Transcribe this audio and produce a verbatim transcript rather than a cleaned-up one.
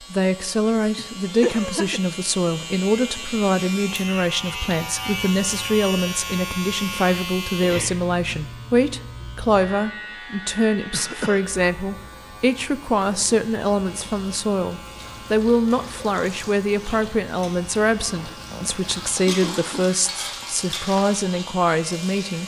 They accelerate the decomposition of the soil in order to provide a new generation of plants with the necessary elements in a condition favourable to their assimilation. Wheat, clover, and turnips, for example, each require certain elements from the soil. They will not flourish where the appropriate elements are absent. Which succeeded the first surprise and inquiries of meeting,